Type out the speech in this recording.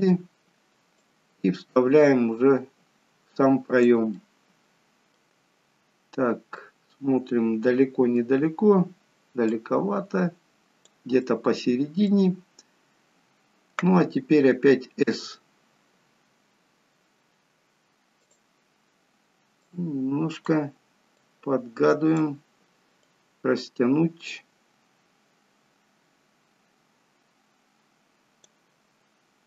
и вставляем уже в сам проем. Так, смотрим далеко, недалеко, далековато, где-то посередине. Ну а теперь опять S. Немножко подгадываем, растянуть.